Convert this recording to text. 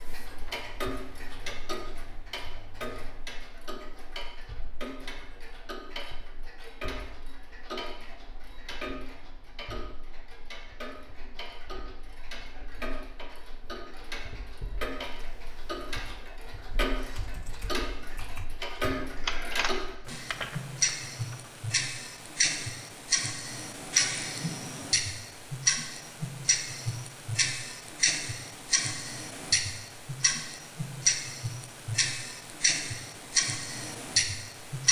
(no speech)